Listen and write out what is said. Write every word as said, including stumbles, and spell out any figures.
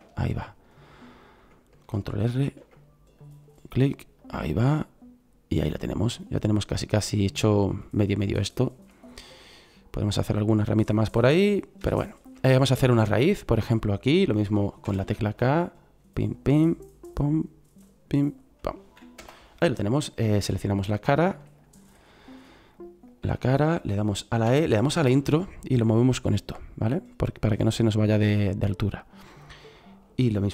Ahí va. Control R. Clic. Ahí va. Y ahí la tenemos. Ya tenemos casi casi hecho medio medio esto. Podemos hacer alguna ramita más por ahí. Pero bueno. Eh, vamos a hacer una raíz. Por ejemplo aquí. Lo mismo con la tecla K. Pim, pim, pum, pim, pum. Ahí lo tenemos. Eh, seleccionamos la cara. La cara. Le damos a la E. Le damos a la intro. Y lo movemos con esto. ¿Vale? Porque, para que no se nos vaya de, de altura. Y lo mismo.